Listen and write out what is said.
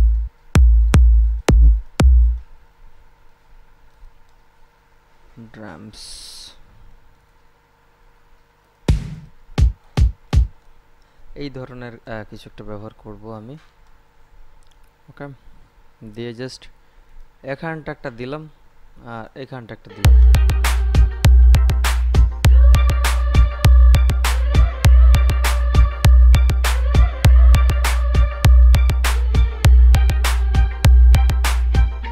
এই ধরনের কিছু একটা ব্যবহার করব আমি। ওকে, দিয়ে জাস্ট এখানটা একটা দিলাম আর এখানটা একটা দিলাম।